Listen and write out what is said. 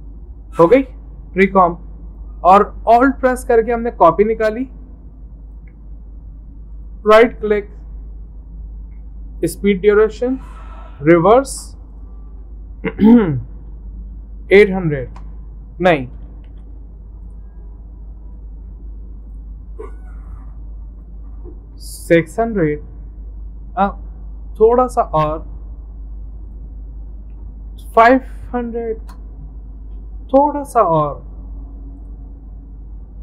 हो गई प्रीकॉम, और ऑल्ट प्रेस करके हमने कॉपी निकाली, right click, speed duration, reverse 800 नहीं 600, थोड़ा सा और 500, थोड़ा सा और